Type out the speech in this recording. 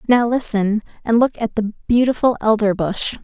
Now listen and look at the beautiful elder bush.